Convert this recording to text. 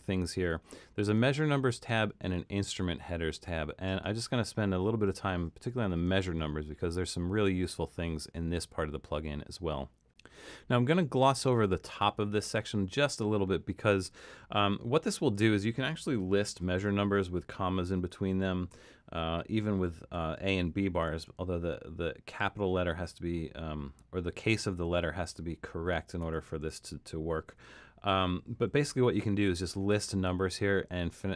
things here. There's a measure numbers tab and an instrument headers tab, and I'm just going to spend a little bit of time particularly on the measure numbers because there's some really useful things in this part of the plugin as well. Now I'm going to gloss over the top of this section just a little bit because what this will do is you can actually list measure numbers with commas in between them, even with A and B bars, although the capital letter has to be, or the case of the letter has to be correct in order for this to work. But basically what you can do is just list numbers here and